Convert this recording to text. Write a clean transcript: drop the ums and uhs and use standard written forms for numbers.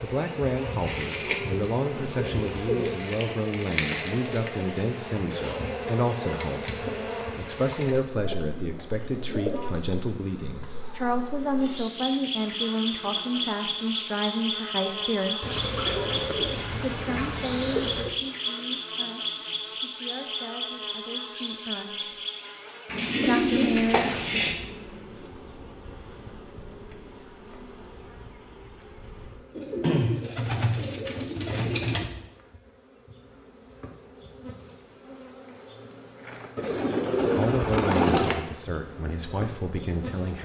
The black ram halted, and the long procession of ewes and well-grown lambs moved up in a dense semicircle, and also halted, expressing their pleasure at the expected treat by gentle bleatings. Charles was on the sofa in the anteroom, talking fast and striving for high spirits. Could some fairy magician see us, to see ourselves as others see us? Dr. Mary. Oliver ran into the dessert when his wife will begin telling